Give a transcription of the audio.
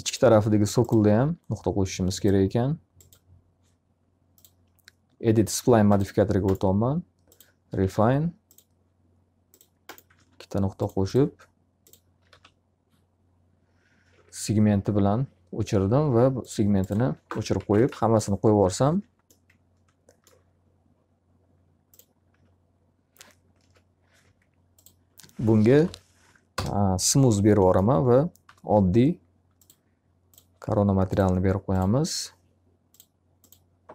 ichki tarafidagi so'qilda ham nuqta qo'shishimiz kerak ekan. Edit spline modifikatoriga o'taman. Refine. Ikkita nuqta qo'shib segmenti bilan o'chirdim va segmentini o'chirib qo'yib, hammasini qo'yib yuborsam, bunga smooth berib yuboraman va oddiy korona materialini berib qo'yamiz.